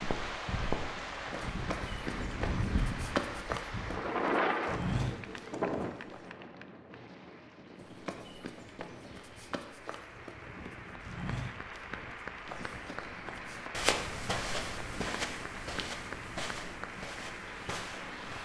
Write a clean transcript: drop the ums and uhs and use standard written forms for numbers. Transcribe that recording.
(no speech)